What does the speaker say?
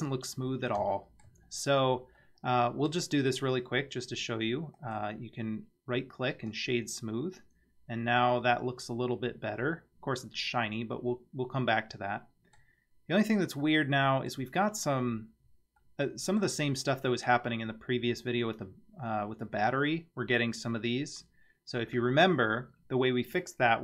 doesn't look smooth at all. So we'll just do this really quick just to show you. You can right click and shade smooth, and now that looks a little bit better. Of course it's shiny, but we'll come back to that. The only thing that's weird now is we've got some of the same stuff that was happening in the previous video with the battery. We're getting some of these. So if you remember, the way we fixed that